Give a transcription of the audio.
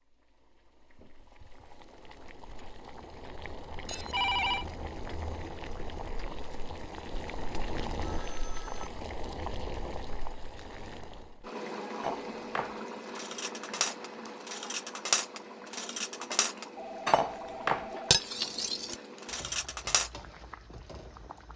(no speech)